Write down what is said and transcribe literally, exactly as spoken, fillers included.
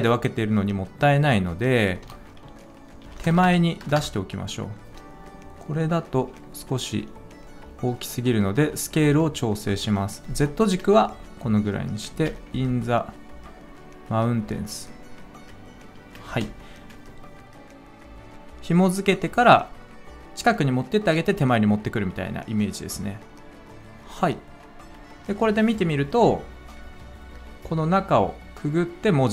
で分けてるのにもったいないので、手前に出しておきましょう。これだと少し大きすぎるのでスケールを調整します。 Z 軸はこのぐらいにして in the mountains。 はい、紐付けてから近くに持ってってあげて手前に持ってくるみたいなイメージですね。はい、でこれで見てみるとこの中をくぐって文字